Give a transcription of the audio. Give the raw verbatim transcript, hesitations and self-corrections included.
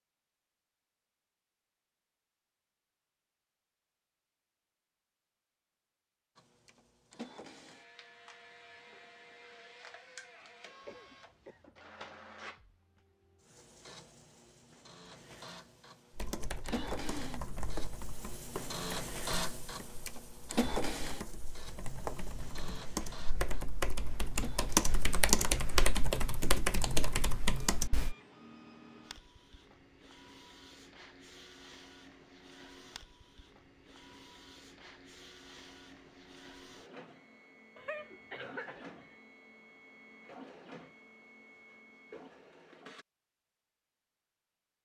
(no speech)